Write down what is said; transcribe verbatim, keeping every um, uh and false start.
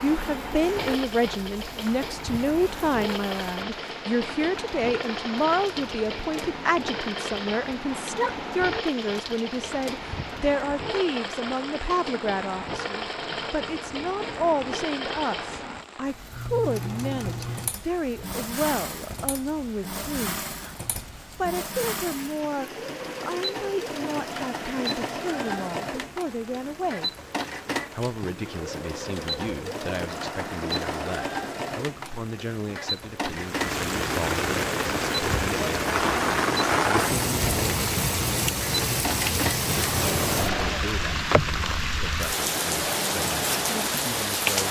You have been in the regiment next to no time, my lad. You're here today, and tomorrow you'll be appointed adjutant somewhere and can snap your fingers when it is said, there are thieves among the Pavlograd officers. But it's not all the same to us. I could manage very well alone with you. But if there were more, I might not have time to kill them all before they ran away. However ridiculous it may seem to you that I was expecting the winner to left, I look upon the generally accepted opinion concerning the following.